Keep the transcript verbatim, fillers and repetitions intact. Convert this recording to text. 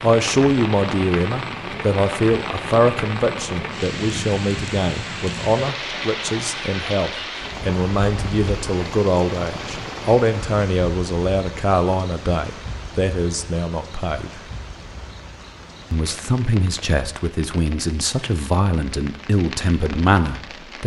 I assure you, my dear Emma, that I feel a thorough conviction that we shall meet again, with honour, riches and health, and remain together till a good old age. Old Antonio was allowed a carline a day. That is now not paid. He was thumping his chest with his wings in such a violent and ill-tempered manner